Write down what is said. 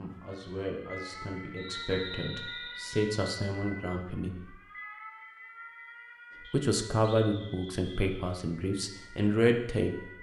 as well as can be expected, said Sir Simon grumpily, which was covered with books and papers and briefs and red tape.